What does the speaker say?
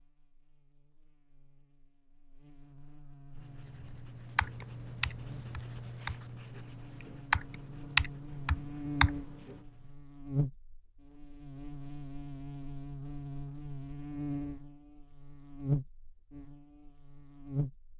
(no speech)